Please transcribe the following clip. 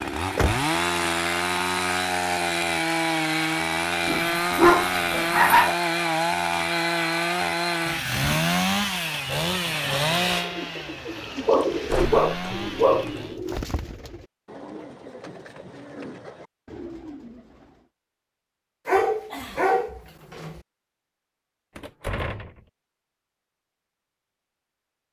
(no speech)